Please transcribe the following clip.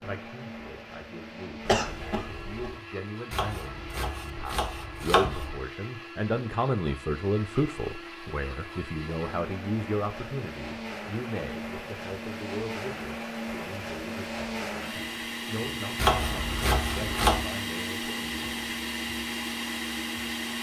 Well-proportioned and uncommonly fertile and fruitful, where, if you know how to use your opportunities, you may, with the help of the world riches, no, not